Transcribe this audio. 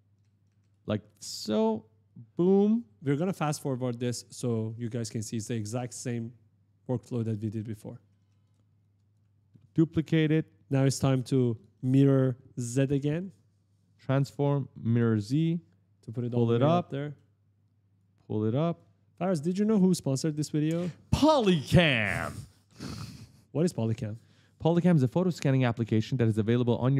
like so. Boom. We're going to fast forward this so you guys can see it's the exact same workflow that we did before. Duplicate it. Now it's time to mirror Z again. Transform, mirror Z. To put it all the way up there. Pull it up. Faraz, did you know who sponsored this video? Polycam. What is Polycam? Polycam is a photo scanning application that is available on your